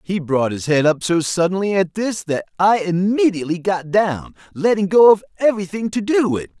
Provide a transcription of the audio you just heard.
He brought his head up so suddenly at this that I immediately got down, letting go of everything to do it.